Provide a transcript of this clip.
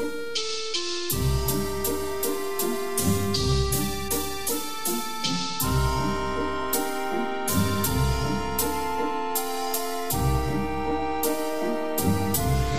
(no speech)